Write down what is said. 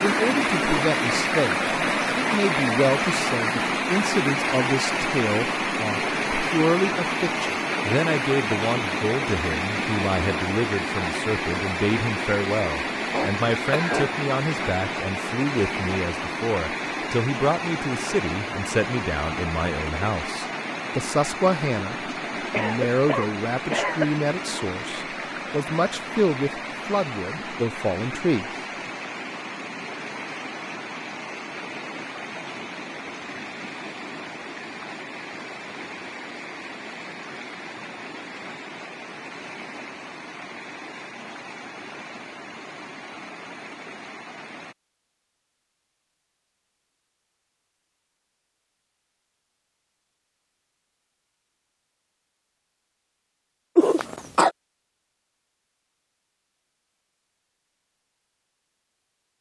In order to prevent mistake, it may be well to say that the incidents of this tale are purely a fiction. Then I gave the wand of gold to him, whom I had delivered from the serpent, and bade him farewell. And my friend took me on his back, and flew with me as before, till he brought me to the city, and set me down in my own house. The Susquehanna, a narrow though rapid stream at its source, was much filled with floodwood, though fallen trees.